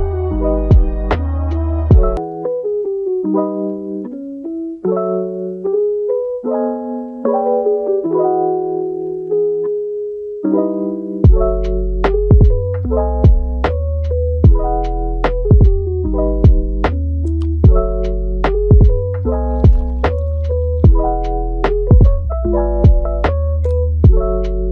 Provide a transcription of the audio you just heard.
(no speech)